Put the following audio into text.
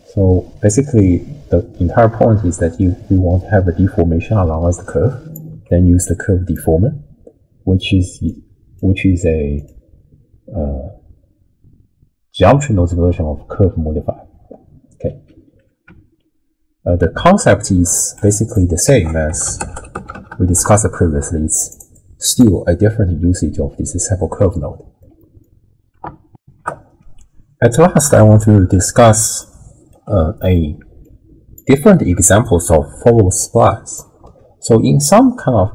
So basically, the entire point is that if we want to have a deformation along as the curve, then use the curve deformer, which is a geometry nodes version of curve modifier. Okay. The concept is basically the same as we discussed previously. It's still a different usage of this sample curve node. At last, I want to discuss a different examples of follow splice. So in some kind of